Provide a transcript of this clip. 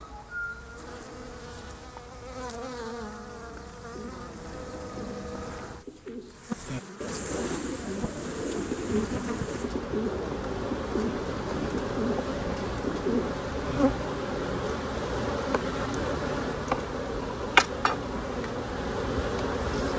(no speech)